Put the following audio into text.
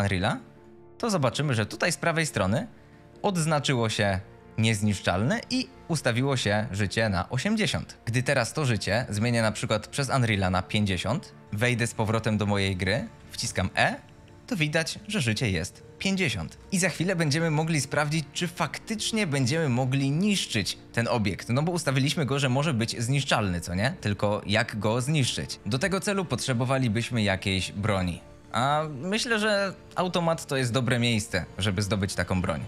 Rilla, to zobaczymy, że tutaj z prawej strony odznaczyło się niezniszczalne i ustawiło się życie na 80. Gdy teraz to życie zmienię na przykład przez Unreala na 50, wejdę z powrotem do mojej gry, wciskam E, to widać, że życie jest 50. I za chwilę będziemy mogli sprawdzić, czy faktycznie będziemy mogli niszczyć ten obiekt. No bo ustawiliśmy go, że może być zniszczalny, co nie? Tylko jak go zniszczyć? Do tego celu potrzebowalibyśmy jakiejś broni. A myślę, że automat to jest dobre miejsce, żeby zdobyć taką broń.